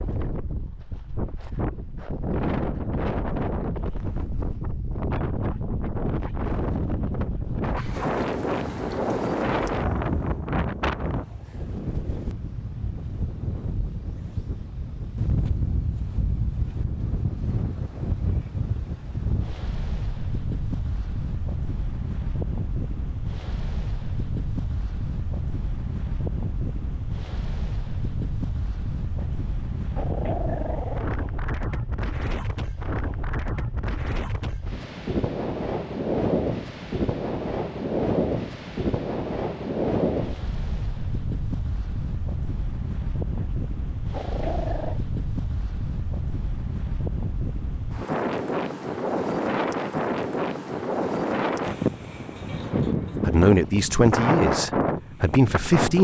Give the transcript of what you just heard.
Had known it these 20 years, had been for 15